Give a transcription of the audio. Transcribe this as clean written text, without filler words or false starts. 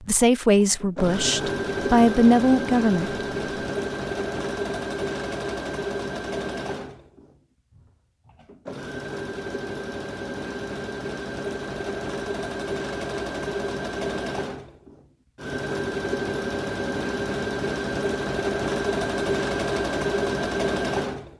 The Safeways were bushed by a benevolent government.